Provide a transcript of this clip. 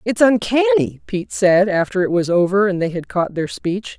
"It's uncanny," Pete said after it was over and they had caught their speech.